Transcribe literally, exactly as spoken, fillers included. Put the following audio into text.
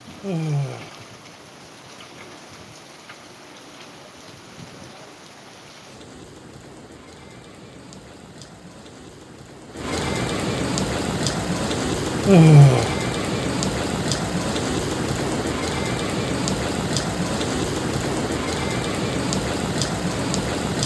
(no speech)